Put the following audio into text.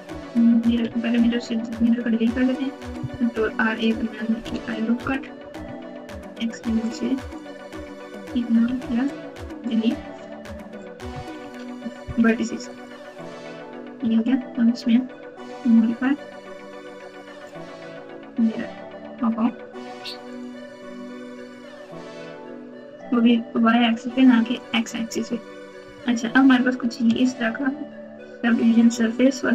पहले मिरर से मिरर का डिलीट कर लेते हैं, कंट्रोल R1 करना है, लूप कट x के नीचे इतना किया, डिलीट वर्टिसेस, ये हो गया। हम इसमें मॉडिफाई मिरर वो भी y एक्सिस पे ना कि x एक्सिस पे। अच्छा, अब हमारे पास कुछ इस तरह का सब डिवीजन सरफेस